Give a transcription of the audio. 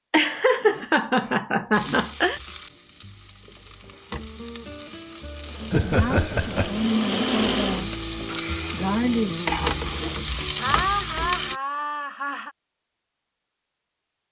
Now explain for the rendezvous. Ha ha ha ha.